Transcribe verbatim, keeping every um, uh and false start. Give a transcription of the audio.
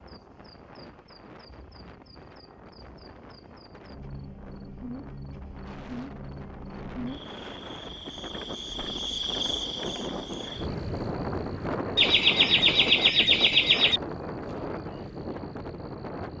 (no speech)